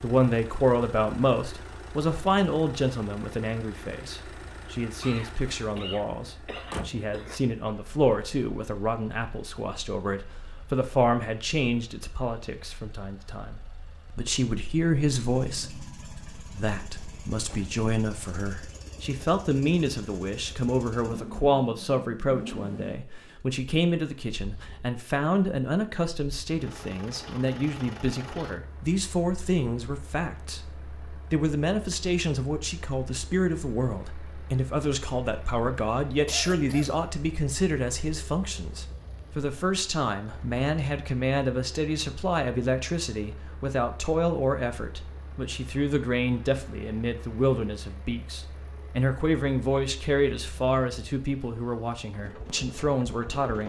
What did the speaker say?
The one they quarreled about most was a fine old gentleman with an angry face. She had seen his picture on the walls. She had seen it on the floor, too, with a rotten apple squashed over it, for the farm had changed its politics from time to time. But she would hear his voice. That must be joy enough for her. She felt the meanness of the wish come over her with a qualm of self-reproach one day, when she came into the kitchen and found an unaccustomed state of things in that usually busy quarter. These 4 things were facts. They were the manifestations of what she called the spirit of the world, and if others called that power God, yet surely these ought to be considered as his functions. For the first time, man had command of a steady supply of electricity without toil or effort, but she threw the grain deftly amid the wilderness of beaks, and her quavering voice carried as far as the 2 people who were watching her. Ancient thrones were tottering,